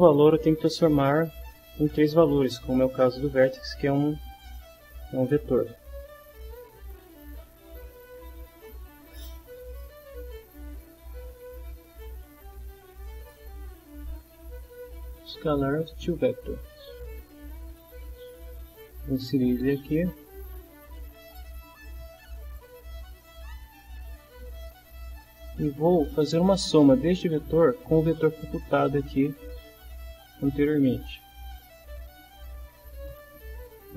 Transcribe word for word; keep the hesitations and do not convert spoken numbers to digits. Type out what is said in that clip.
O valor eu tenho que transformar em três valores, como é o caso do vértice, que é um, é um vetor. Scalar to vector. Vou inserir ele aqui. E vou fazer uma soma deste vetor com o vetor computado aqui anteriormente.